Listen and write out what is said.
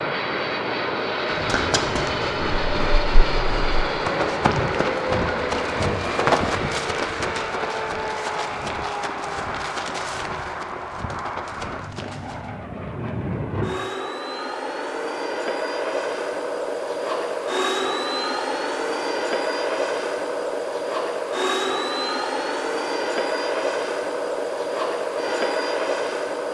(no speech)